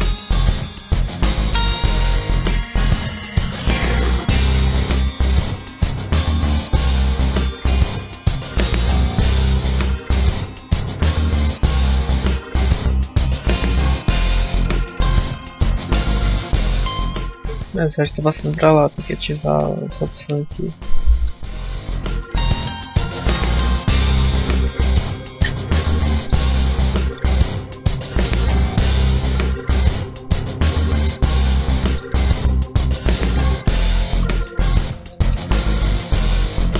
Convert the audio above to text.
Zašto pa sam brala taky za zapsnutí.